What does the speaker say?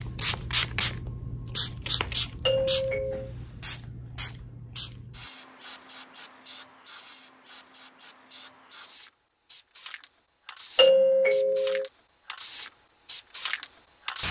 (no speech)